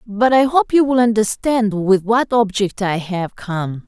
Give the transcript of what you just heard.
But I hope you will understand with what object I have come.